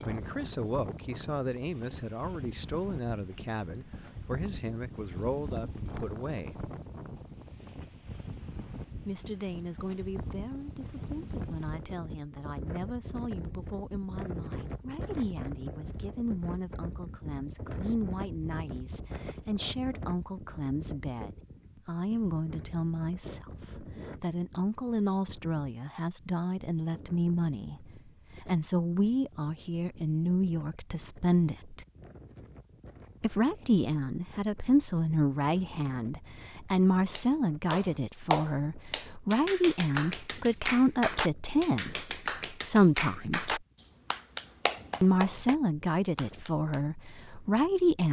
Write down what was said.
When Chris awoke, he saw that Amos had already stolen out of the cabin, for his hammock was rolled up and put away. Mr. Dane is going to be very disappointed when I tell him that I never saw you before in my life. Raggedy Andy was given one of Uncle Clem's clean white nighties and shared Uncle Clem's bed. I am going to tell myself that an uncle in Australia has died and left me money, and so we are here in New York to spend it. If Raggedy Ann had a pencil in her right hand and Marcella guided it for her, Raggedy Ann could count up to 10 sometimes. Marcella guided it for her. Raggedy Ann